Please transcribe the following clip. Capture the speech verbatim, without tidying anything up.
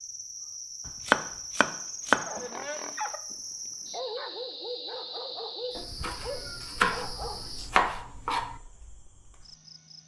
(no speech)